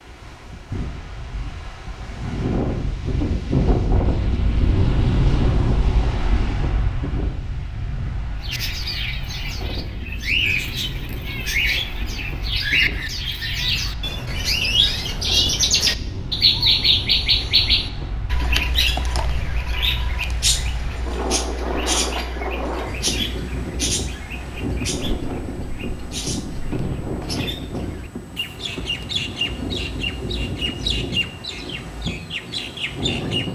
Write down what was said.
(no speech)